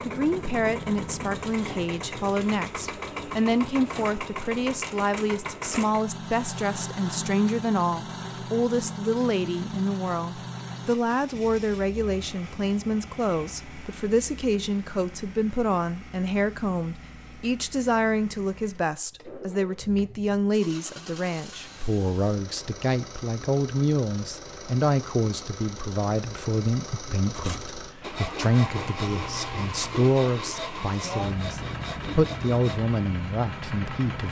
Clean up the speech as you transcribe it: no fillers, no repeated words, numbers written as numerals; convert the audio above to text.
The green parrot in its sparkling cage followed next, and then came forth the prettiest, liveliest, smallest, best dressed, and stranger than all, oldest little lady in the world. The lads wore their regulation plainsmen's clothes, but for this occasion coats had been put on, and hair combed, each desiring to look his best, as they were to meet the young ladies of the ranch. Poor rogues to gape like old mules, and I caused to be provided for them a banquet, with drink of the best, and store of spices, to put the old woman in rut and heat of